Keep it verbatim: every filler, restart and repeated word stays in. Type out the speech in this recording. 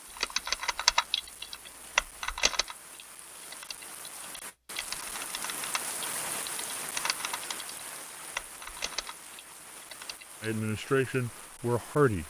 Administration were hearty